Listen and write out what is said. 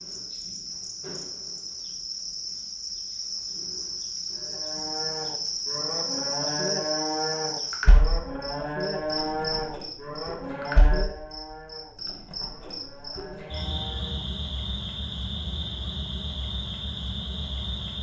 (no speech)